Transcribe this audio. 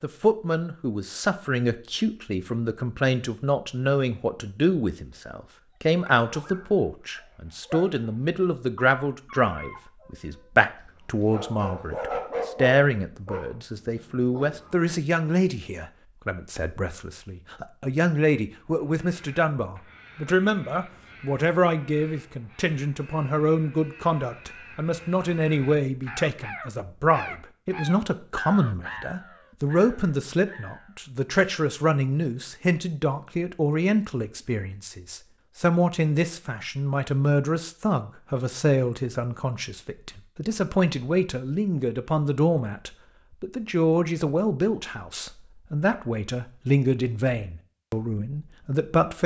The footman, who was suffering acutely from the complaint of not knowing what to do with himself, came out of the porch and stood in the middle of the gravelled drive with his back towards Margaret, staring at the birds as they flew west. "There is a young lady here," Clement said breathlessly. "A young lady with Mr. Dunbar. But remember, whatever I give is contingent upon her own good conduct, and must not in any way be taken as a bribe." It was not a common murder. The rope and the slip-knot, the treacherous running noose, hinted darkly at Oriental experiences. Somewhat in this fashion might a murderous thug have assailed his unconscious victim. The disappointed waiter lingered upon the doormat, but the George is a well-built house, and that waiter lingered in vain. Ruin, and that but for